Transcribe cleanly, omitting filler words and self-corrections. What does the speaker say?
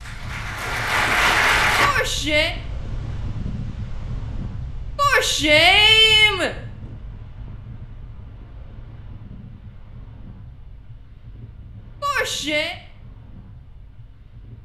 For shame! For shame! For shame!